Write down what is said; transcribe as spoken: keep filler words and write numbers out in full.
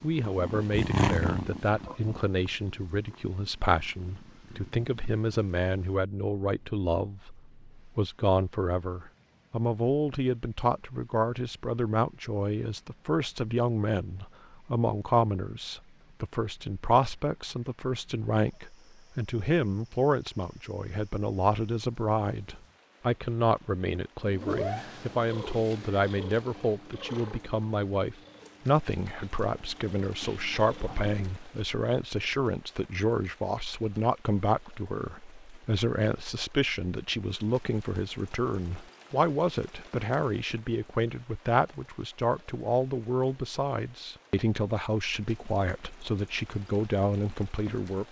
We, however, may declare that that inclination to ridicule his passion, to think of him as a man who had no right to love, was gone forever. From of old he had been taught to regard his brother Mountjoy as the first of young men among commoners, the first in prospects and the first in rank, and to him Florence Mountjoy had been allotted as a bride. I cannot remain at Clavering if I am told that I may never hope that she will become my wife. Nothing had perhaps given her so sharp a pang as her aunt's assurance that George Voss would not come back to her, as her aunt's suspicion that she was looking for his return. Why was it that Harry should be acquainted with that which was dark to all the world besides? Waiting till the house should be quiet, so that she could go down and complete her work,